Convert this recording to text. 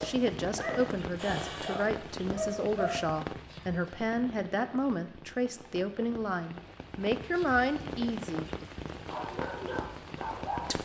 She had just opened her desk to write to Mrs. Oldershaw, and her pen had that moment traced the opening line, "Make your mind easy."